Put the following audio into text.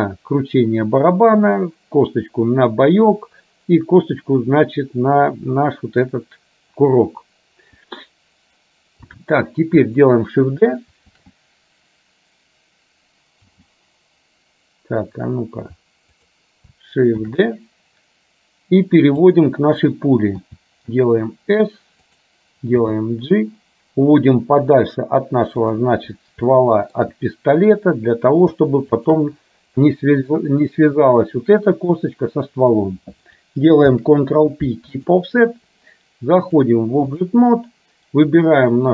кручение барабана, косточку на боек и косточку, значит, на наш вот этот курок. Так, теперь делаем Shift-D. Так, а ну-ка. Shift-D. И переводим к нашей пуле. Делаем S, делаем G. Уводим подальше от нашего, значит, ствола от пистолета, для того, чтобы потом не связалась вот эта косточка со стволом. Делаем Ctrl-P, Keep Offset. Заходим в Object Mode. Выбираем наш